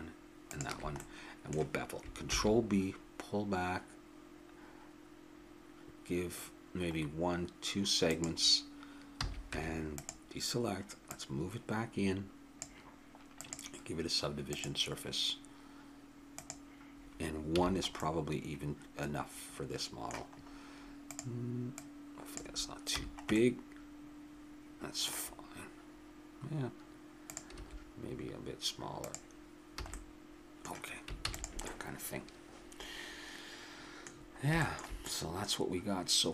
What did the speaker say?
and that one, and we'll bevel. Control B, pull back, give maybe 1-2 segments, and deselect. Let's move it back in and give it a subdivision surface. And 1 is probably even enough for this model. Hopefully that's not too big. That's fine. Yeah, maybe a bit smaller. Okay, that kind of thing. Yeah, so that's what we got so